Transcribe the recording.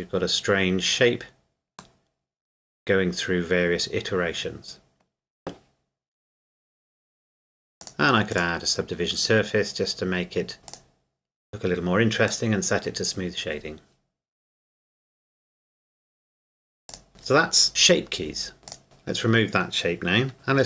We've got a strange shape going through various iterations. And I could add a subdivision surface just to make it look a little more interesting and set it to smooth shading. So that's shape keys. Let's remove that shape now and let's